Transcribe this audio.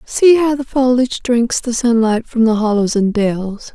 See how the foliage drinks the sunlight from the hollows and dales.